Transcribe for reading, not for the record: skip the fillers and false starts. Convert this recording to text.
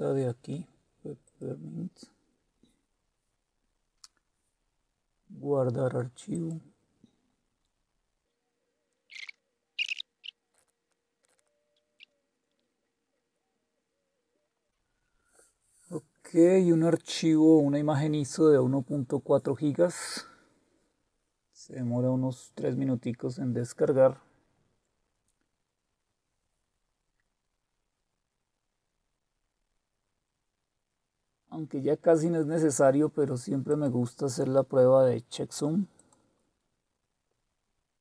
Sabe aqui, Peppermint, guardar arquivo, ok, un archivo, una imagen ISO de 1.4 gigas, se demora unos 3 minuticos en descargar. Aunque ya casi no es necesario, pero siempre me gusta hacer la prueba de checksum.